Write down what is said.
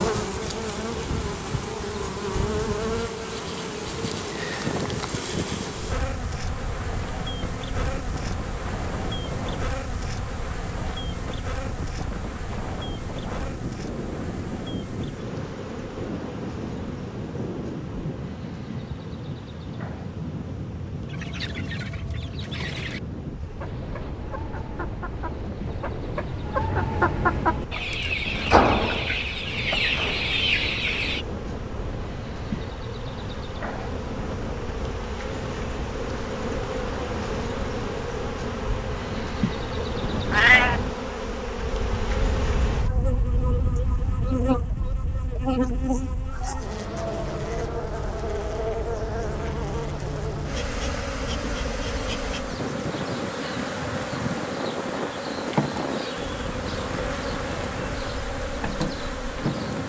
(no speech)